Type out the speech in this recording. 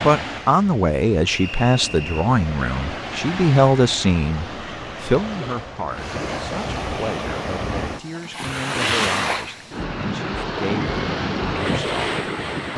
But on the way, as she passed the drawing room, she beheld a scene filling her heart with such pleasure that tears came into her eyes, and she forgave herself.